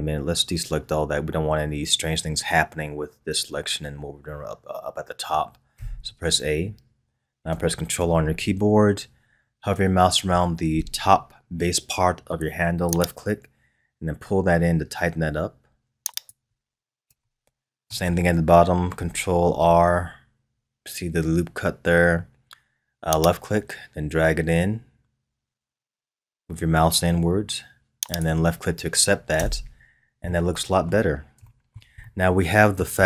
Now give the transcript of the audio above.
And let's deselect all that. We don't want any strange things happening with this selection and what we're doing up at the top. So press A. Now press Control on your keyboard. Hover your mouse around the top base part of your handle, left click, and then pull that in to tighten that up. Same thing at the bottom, Control R. See the loop cut there. Left click, then drag it in. Move your mouse inwards, and then left click to accept that. And that looks a lot better. Now we have the